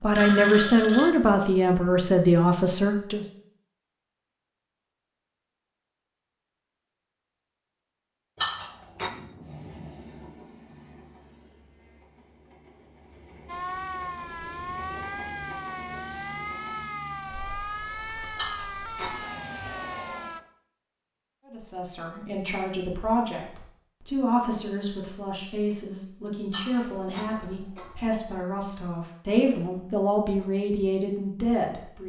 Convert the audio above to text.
"But I never sent word about the Emperor," said the officer. Predecessor in charge of the project. Two officers with flushed faces, looking cheerful and happy, passed by Rostóv. "Save them, they'll all be radiated and dead," breathed